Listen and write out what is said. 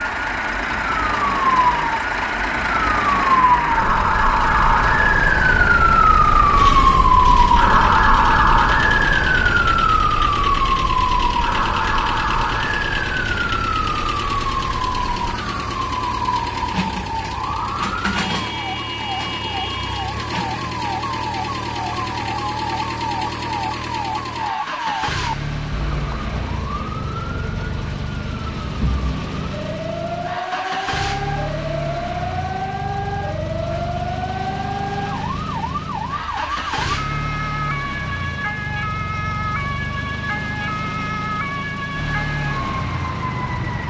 (no speech)